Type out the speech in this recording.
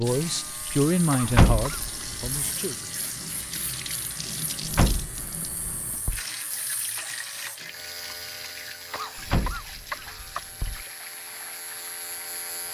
Boys, pure in mind and hard, almost choked.